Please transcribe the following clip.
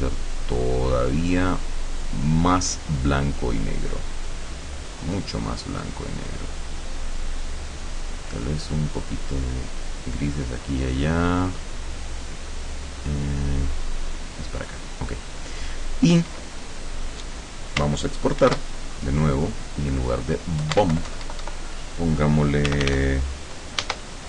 todavía más blanco y negro, mucho más blanco y negro. Tal vez un poquito de grises aquí y allá. Es para acá, ok. Y vamos a exportar de nuevo, y en lugar de BOM pongámosle